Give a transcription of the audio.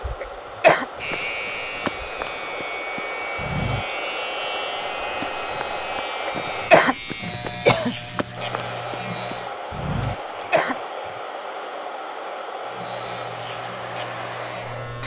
(no speech)